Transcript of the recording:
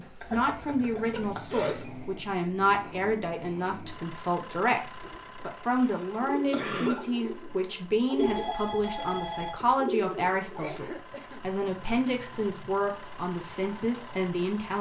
not from the original source, which I am not erudite enough to consult direct, but from the learned treatise which Bain has published on the psychology of Aristotle, as an appendix to his work on the senses and the intelligence.